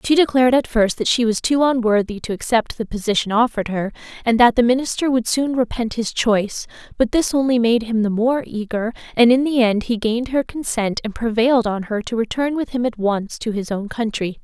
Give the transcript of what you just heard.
She declared at first that she was too unworthy to accept the position offered her, and that the minister would soon repent his choice, but this only made him the more eager, and in the end he gained her consent and prevailed on her to return with him at once to his own country.